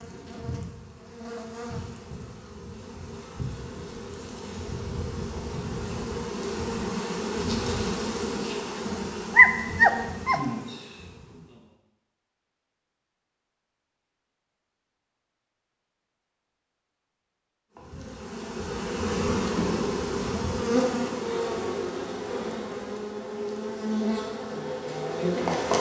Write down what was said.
Evet.